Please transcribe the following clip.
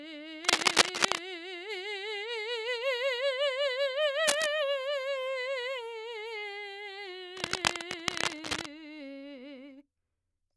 (no speech)